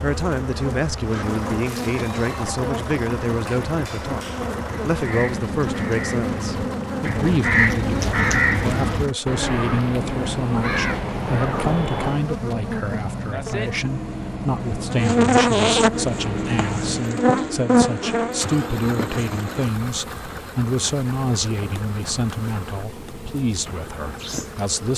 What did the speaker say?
For a time, the two masculine human beings ate and drank with so much vigor that there was no time for talk. Leffingwell was the first to break silence. It grieved me to do that. After associating with her so much, I had come to kind of like her after a fashion, notwithstanding she was such an ass, and said such stupid, irritating things, and was so nauseatingly sentimental, pleased with her, as this